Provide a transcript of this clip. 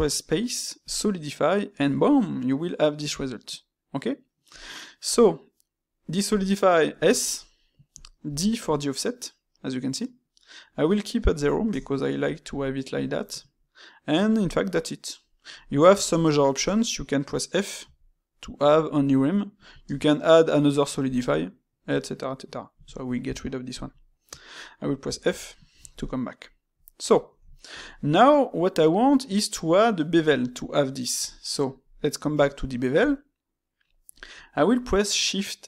press space, solidify, and boom, you will have this result. Okay? So, desolidify S, D for the offset, as you can see. I will keep at 0 because I like to have it like that. And in fact, that's it. You have some other options. You can press F to have only rim. You can add another solidify, etc, etc. So I will get rid of this one. I will press F to come back. So, now what I want is to add a bevel to have this. So, let's come back to the bevel. I will press Shift